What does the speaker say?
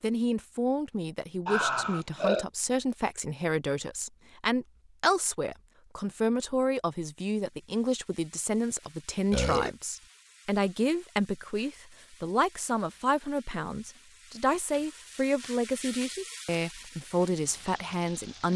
Then he informed me that he wished me to hunt up certain facts in Herodotus and elsewhere, confirmatory of his view that the English were the descendants of the 10 tribes. And I give and bequeath the like sum of £500, did I say free of legacy duty? There, and folded his fat hands in